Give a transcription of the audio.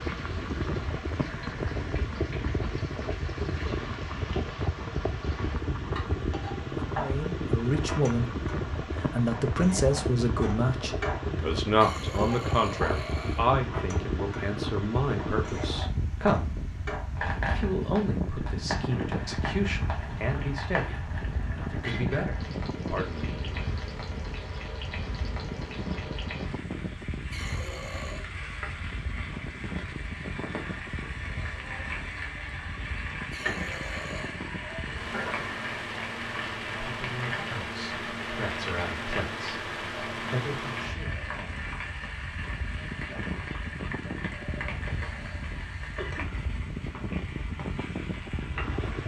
A rich woman, and that the princess was a good match. It's not. On the contrary, I think it will answer my purpose. Come, if you will only put this scheme into execution and be steady, nothing could be better. Pardon me. Rats are out of place. Everything should.